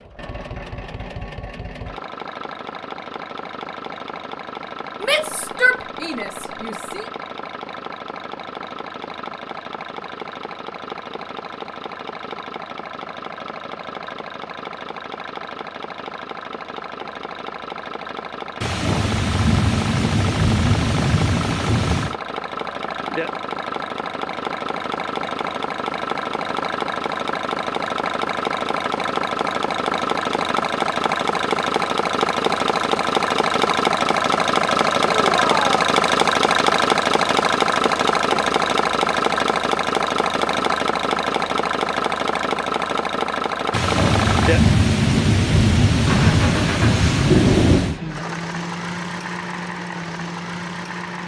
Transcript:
Mr. Penis, you see? Yeah.